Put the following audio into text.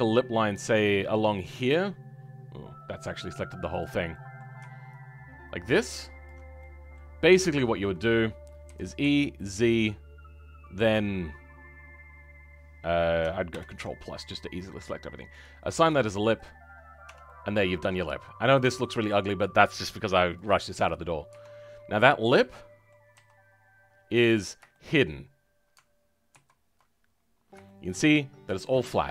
a lip line, say, along here. Ooh, that's actually selected the whole thing. Like this. Basically what you would do is E, Z, then... I'd go Control Plus just to easily select everything. Assign that as a lip, and there you've done your lip. I know this looks really ugly, but that's just because I rushed this out of the door. Now that lip is hidden. You can see that it's all flat.